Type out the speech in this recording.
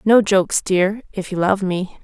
No jokes, dear, if you love me.